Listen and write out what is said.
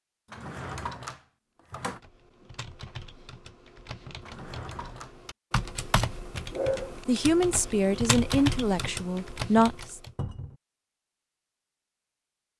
The human spirit is an intellectual, not